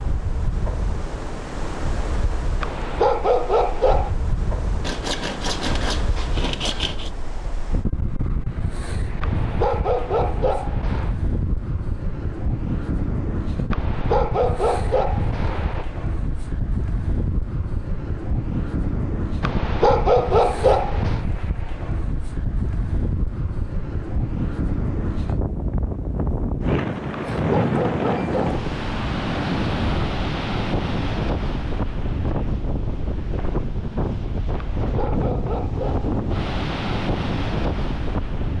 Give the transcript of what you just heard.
(no speech)